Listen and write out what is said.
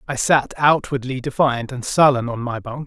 I sat outwardly defiant and sullen on my bunk,